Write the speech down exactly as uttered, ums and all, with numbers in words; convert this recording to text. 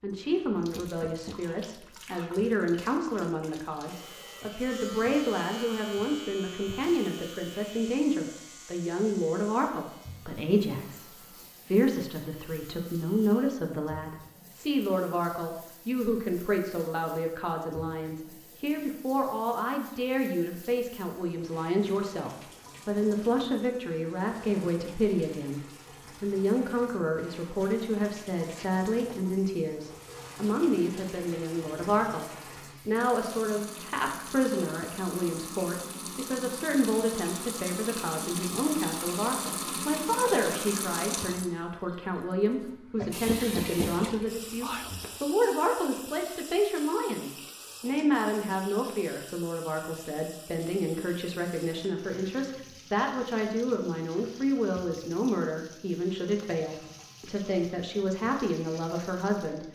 And chief among the rebellious spirits, as leader and counselor among the cause, appeared the brave lad who had once been the companion of the princess in danger, the young Lord of Arkle. But Ajax, fiercest of the three, took no notice of the lad. See, Lord of Arkle, you who can prate so loudly of cods and lions, here before all I dare you to face Count William's lions yourself. But in the flush of victory, wrath gave way to pity again, and the young conqueror is reported to have said sadly and in tears, among these had been the young Lord of Arkle, now a sort of half-prisoner at Count William's court, because of certain bold attempts to favor the cause in his own castle of Arkle. My father, she cried, turning now toward Count William, whose attention had been drawn to the dispute. The Lord of Arkle is pledged to face your lions. Nay, madam, have no fear, the Lord of Arkle said, bending in courteous recognition of her interest. That which I do of mine own free will is no murder, even should it fail. To think that she was happy in the love of her husband,